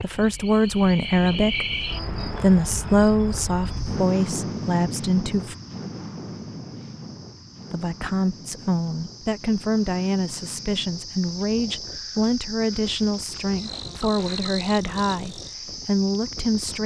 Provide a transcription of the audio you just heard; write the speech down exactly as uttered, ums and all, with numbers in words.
The first words were in Arabic, then the slow, soft voice lapsed into the Vicomte's own. That confirmed Diana's suspicions, and rage lent her additional strength. Forward, her head high, and looked him straight